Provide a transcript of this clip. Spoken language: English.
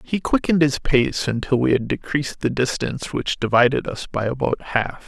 He quickened his pace until we had decreased the distance which divided us by about half.